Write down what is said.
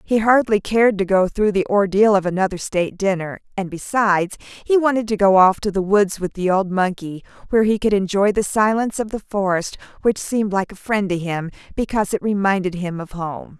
He hardly cared to go through the ordeal of another state dinner, and besides, he wanted to go off to the woods with the old monkey, where he could enjoy the silence of the forest, which seemed like a friend to him because it reminded him of home.